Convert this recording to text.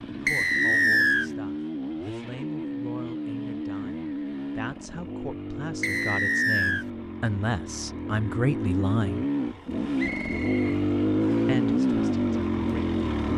Court all old stuff. The flame of laurel in your dime. That's how court plaster got its name. Unless I'm greatly lying. And his twisted tongue.